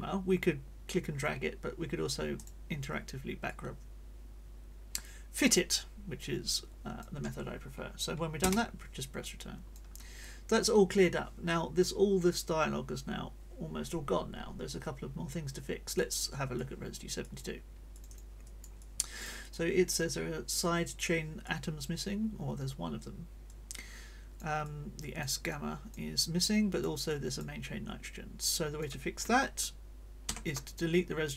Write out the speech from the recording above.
Well, we could click and drag it, but we could also interactively background fit it, which is the method I prefer. So when we've done that, just press return. That's all cleared up. Now all this dialogue is now almost all gone now. There's a couple of more things to fix. Let's have a look at Residue 72. So it says there are side chain atoms missing, or there's one of them. The S gamma is missing, but also there's a main chain nitrogen. So the way to fix that is to delete the residue